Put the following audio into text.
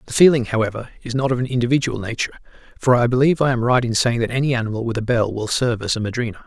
The feeling, however, is not of an individual nature, for I believe I am right in saying that any animal with a bell will serve as a madrina.